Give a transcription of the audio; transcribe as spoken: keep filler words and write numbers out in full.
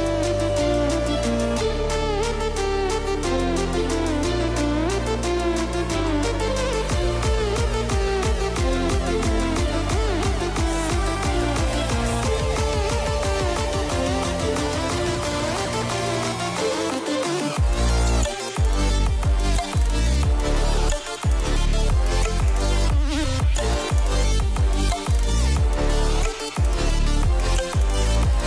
(no speech)